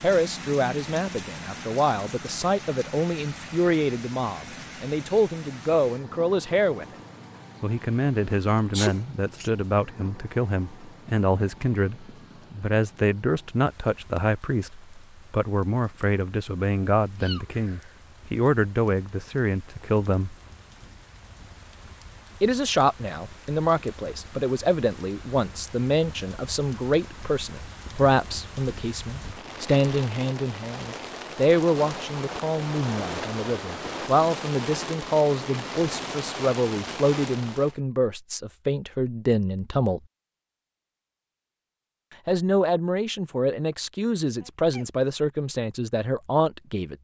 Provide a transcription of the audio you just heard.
Harris drew out his map again after a while, but the sight of it only infuriated the mob, and they told him to go and curl his hair with it. So he commanded his armed men that stood about him to kill him, and all his kindred; but as they durst not touch the high priest, but were more afraid of disobeying God than the king, he ordered Doeg the Syrian to kill them. It is a shop now in the marketplace, but it was evidently once the mansion of some great personage. Perhaps from the casement, standing hand in hand, they were watching the calm moonlight on the river, while from the distant halls the boisterous revelry floated in broken bursts of faint-heard din and tumult. Has no admiration for it, and excuses its presence by the circumstances that her aunt gave it